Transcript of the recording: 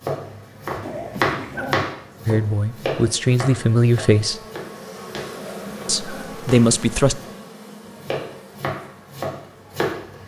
Haired boy with strangely familiar face. They must be thrust.